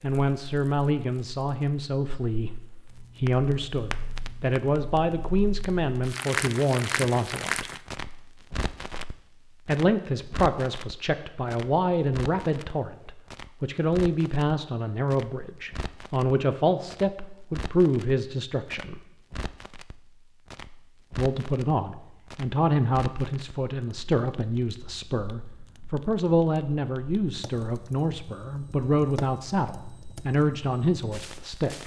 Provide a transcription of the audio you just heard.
And when Sir Maleagans saw him so flee, he understood that it was by the Queen's commandment for to warn Sir Launcelot. At length his progress was checked by a wide and rapid torrent, which could only be passed on a narrow bridge, on which a false step would prove his destruction. Walter put it on, and taught him how to put his foot in the stirrup and use the spur, for Percival had never used stirrup nor spur, but rode without saddle, and urged on his horse with a step.